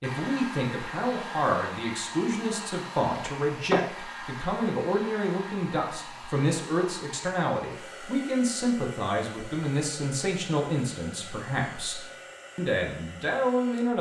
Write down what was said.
If we think of how hard the exclusionists have fought to reject the coming of ordinary-looking dust from this Earth's externality, we can sympathize with them in this sensational instance, perhaps. And down in our